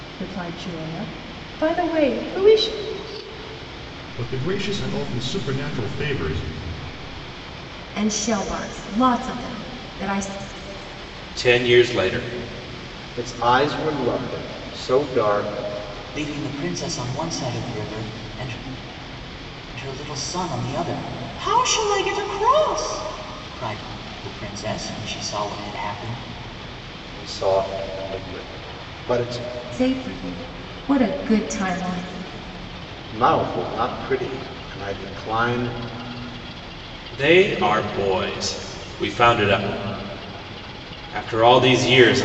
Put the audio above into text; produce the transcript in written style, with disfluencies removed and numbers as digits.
replied Julia. By the way, Boetius. But the gracious and often supernatural favors. And shellbarks, lots of them, that I... 10 years later. Its eyes were lovely, so dark. Leaving the princess on one side of the river, and her little son on the other. How shall I get across? Cried the princess when she saw what had happened. Soft and liquid, but it's safe for you. What a good timeline. Mouth was not pretty, and I declined. They are boys. We found it out. After all these years,